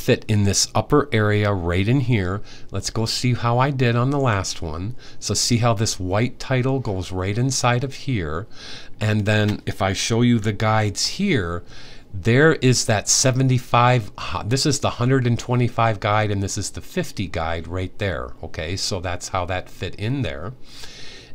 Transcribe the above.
fit in this upper area right in here. Let's go see how I did on the last one. So see how this white title goes right inside of here. And then if I show you the guides here, there is that 75, this is the 125 guide and this is the 50 guide right there. Okay, so that's how that fit in there.